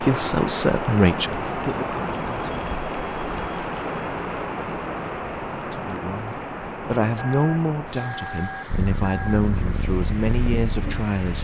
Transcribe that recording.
Feels so certain, Rachel, that the contrast to be wrong, but I have no more doubt of him than if I had known him through as many years of trial as